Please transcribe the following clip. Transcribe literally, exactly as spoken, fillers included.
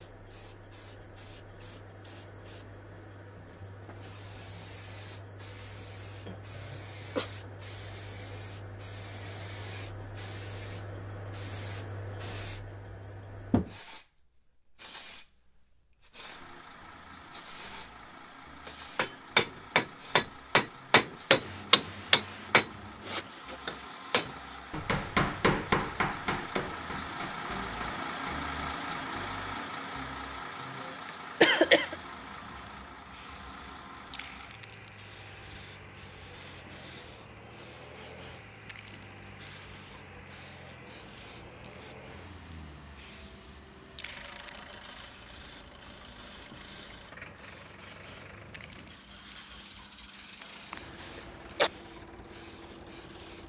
(no speech)